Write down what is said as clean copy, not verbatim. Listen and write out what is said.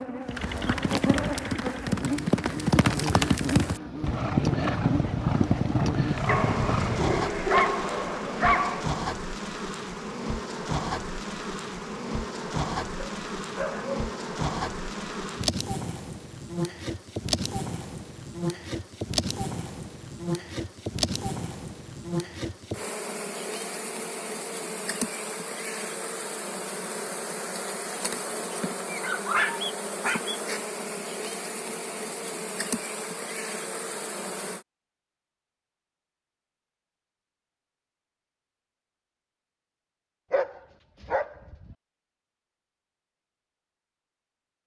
(no speech)